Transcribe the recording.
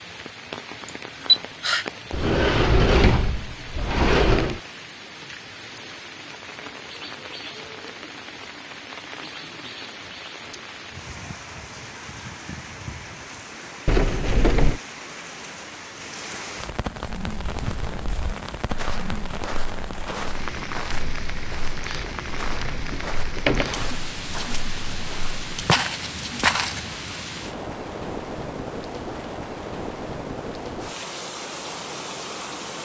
(no speech)